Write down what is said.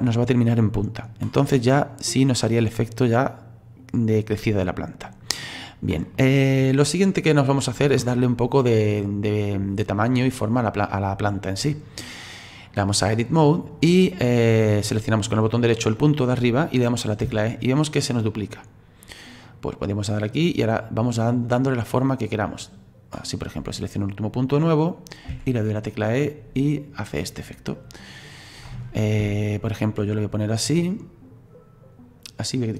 nos va a terminar en punta. Entonces ya sí nos haría el efecto ya de crecida de la planta. Bien, lo siguiente que nos vamos a hacer es darle un poco de tamaño y forma a la planta en sí. Le damos a Edit Mode y seleccionamos con el botón derecho el punto de arriba y le damos a la tecla E y vemos que se nos duplica. Pues podemos dar aquí y ahora vamos dándole la forma que queramos. Así, por ejemplo, selecciono el último punto nuevo y le doy la tecla E y hace este efecto. Por ejemplo, yo le voy a poner así. Así